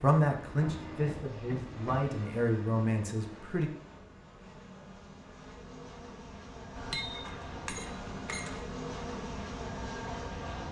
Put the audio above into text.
From that clenched fist of his, light and airy romances pretty...